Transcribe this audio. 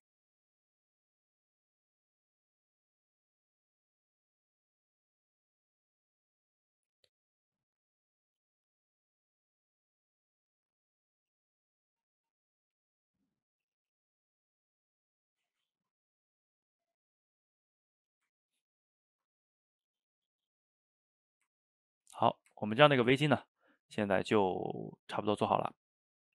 好，我们这样的一个微机呢，现在就差不多做好了。